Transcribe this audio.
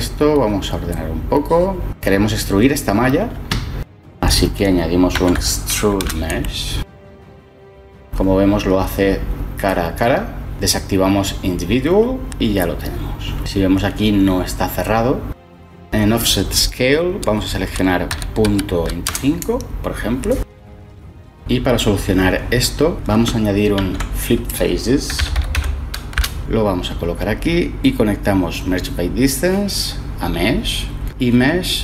Esto vamos a ordenar un poco. Queremos extruir esta malla, así que añadimos un Extrude Mesh. Como vemos, lo hace cara a cara. Desactivamos Individual y ya lo tenemos. Si vemos aquí, no está cerrado. En Offset Scale vamos a seleccionar 0.25, por ejemplo. Y para solucionar esto, vamos a añadir un Flip Faces. Lo vamos a colocar aquí y conectamos Merge by Distance a Mesh. Y Mesh